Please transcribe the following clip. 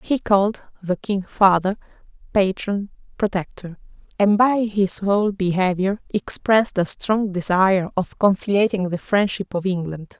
he called the king father, patron, protector, and by his whole behavior expressed a strong desire of conciliating the friendship of England.